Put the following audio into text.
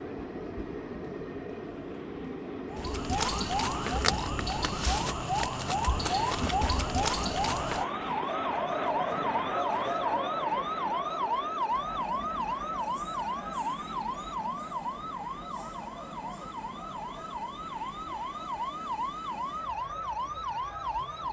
(no speech)